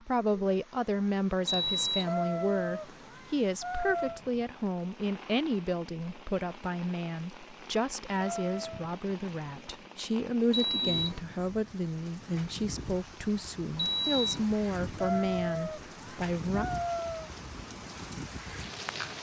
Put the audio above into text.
Probably other members of his family were. He is perfectly at home in any building put up by man, just as is Robber the Rat." She alluded again to Herbert Linley, and she spoke too soon. "Feels more for man by